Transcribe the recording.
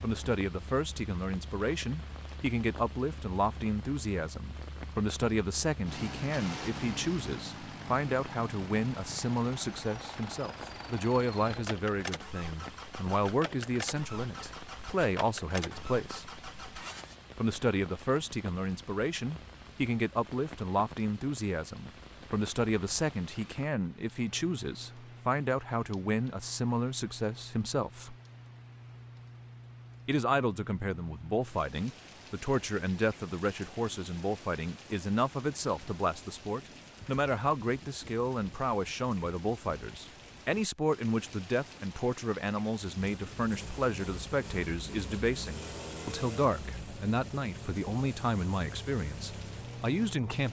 From the study of the first, he can learn inspiration. He can get uplift and lofty enthusiasm. From the study of the second, he can, if he chooses, find out how to win a similar success himself. The joy of life is a very good thing, and while work is the essential in it, play also has its place. From the study of the first, he can learn inspiration. He can get uplift and lofty enthusiasm. From the study of the second, he can, if he chooses, find out how to win a similar success himself. It is idle to compare them with bullfighting. The torture and death of the wretched horses in bullfighting is enough of itself to blast the sport, no matter how great the skill and prowess shown by the bullfighters. Any sport in which the death and torture of animals is made to furnish pleasure to the spectators is debasing. Till dark, and that night, for the only time in my experience, I used in camping